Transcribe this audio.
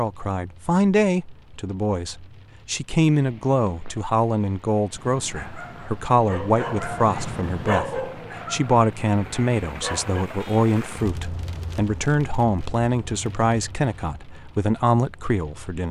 Carl cried, "Fine day," to the boys. She came in a glow to Holland and Gold's grocery, her collar white with frost from her breath. She bought a can of tomatoes as though it were Orient fruit, and returned home planning to surprise Kennicott with an omelette Creole for dinner.